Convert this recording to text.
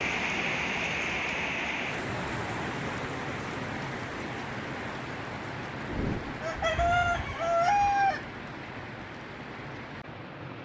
(no speech)